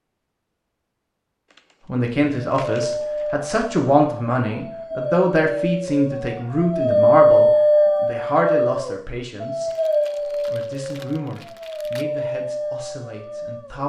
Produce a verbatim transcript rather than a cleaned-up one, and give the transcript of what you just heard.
When they came to his office, had such a want of money that though their feet seemed to take root in the marble, they hardly lost their patience. From a distant rumour made the heads oscillate and